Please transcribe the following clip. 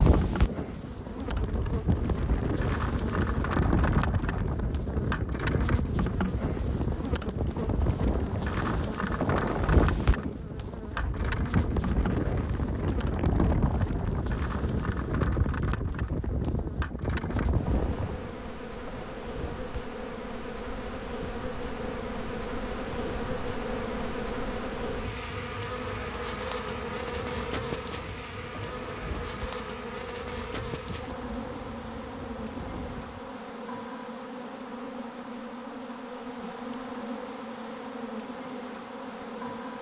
(no speech)